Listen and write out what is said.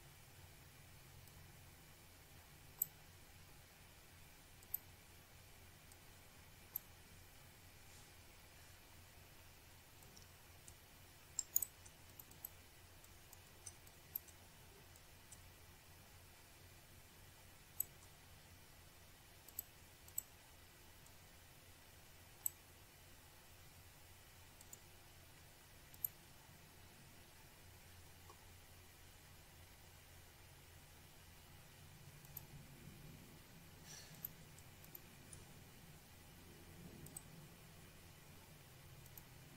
(no speech)